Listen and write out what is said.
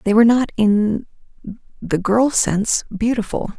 They were not, in the girl sense, beautiful.